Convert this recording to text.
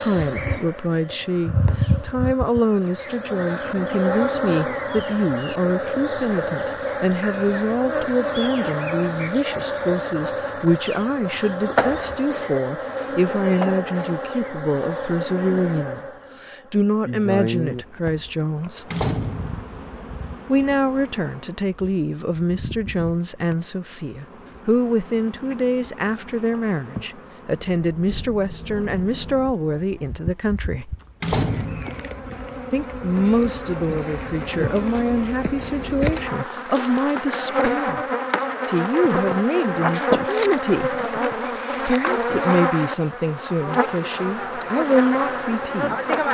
"Time," replied she, "time alone, Mr Jones, can convince me that you are a true penitent, and have resolved to abandon these vicious courses, which I should detest you for, if I imagined you capable of persevering in them." "Do not imagine it," cries Jones. We now return to take leave of Mr Jones and Sophia, who, within 2 days after their marriage, attended Mr Western and Mr Allworthy into the country. Think, most adorable creature, of my unhappy situation, of my despair. To you have named an eternity. "Perhaps it may be something soon," says she. "I will not be teased.